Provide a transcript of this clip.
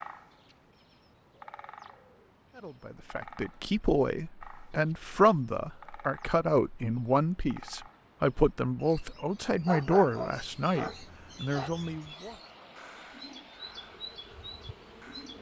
Settled by the fact that keep away and from the are cut out in one piece. I put them both outside my door last night, and there's only one.